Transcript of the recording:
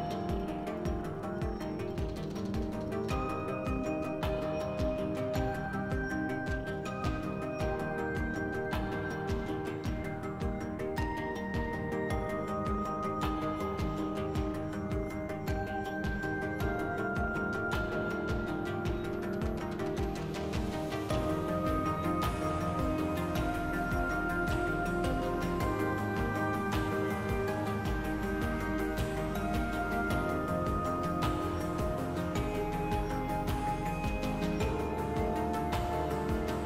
(no speech)